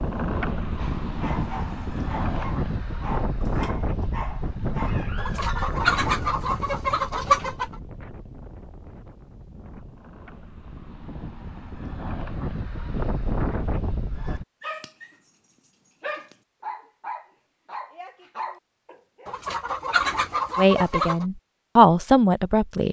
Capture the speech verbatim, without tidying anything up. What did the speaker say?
Way up again. Paul somewhat abruptly.